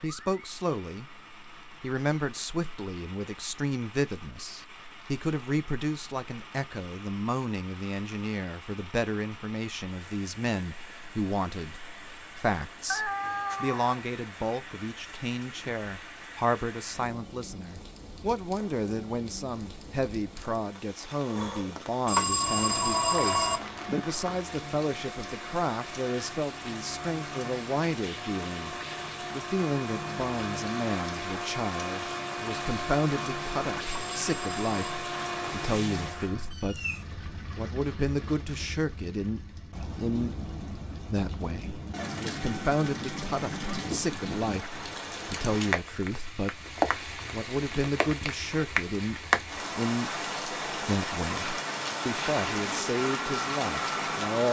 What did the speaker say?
He spoke slowly. He remembered swiftly and with extreme vividness. He could have reproduced like an echo the moaning of the engineer for the better information of these men who wanted facts. The elongated bulk of each cane chair harbored a silent listener. What wonder that when some heavy prod gets home the bond is found to be placed, that besides the fellowship of the craft there is felt the strength of a wider feeling, the feeling that binds a man to a child who is confoundedly cut up, sick of life, to tell you the truth, but what would have been the good to shirk it in that way? Who is confoundedly cut up, sick of life, to tell you the truth, but what would have been the good to shirk it in that way? He thought he had saved his life, while